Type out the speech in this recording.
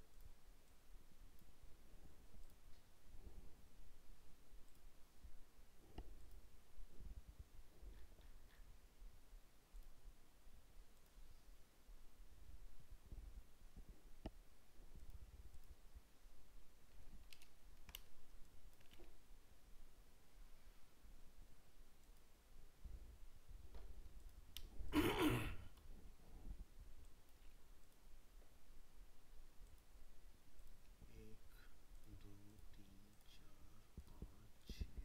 1 2 3 4 5 6